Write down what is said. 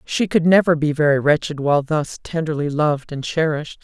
She could never be very wretched while thus tenderly loved and cherished.